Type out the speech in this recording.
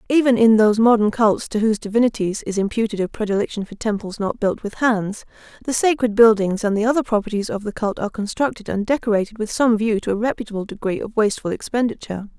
Even in those modern cults to whose divinities is imputed a predilection for temples not built with hands, the sacred buildings and the other properties of the cult are constructed and decorated with some view to a reputable degree of wasteful expenditure.